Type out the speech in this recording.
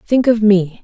Think of me.